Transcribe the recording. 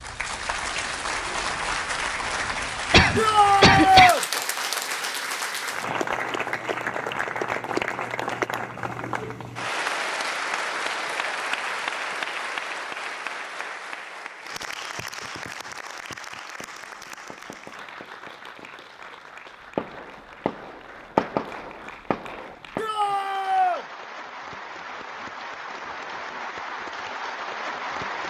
(no speech)